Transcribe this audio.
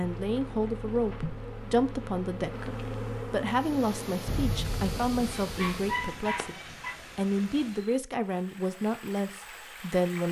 and, laying hold of a rope, jumped upon the deck. But having lost my speech, I found myself in great perplexity, and indeed the risk I ran was not less than when